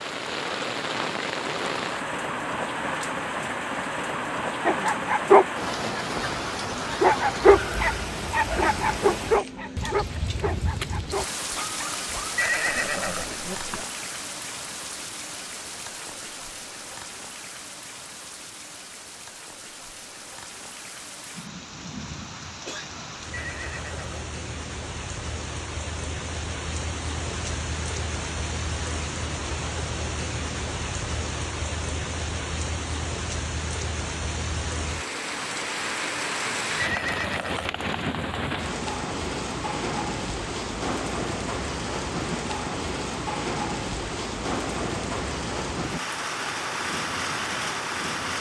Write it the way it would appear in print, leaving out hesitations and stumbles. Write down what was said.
(no speech)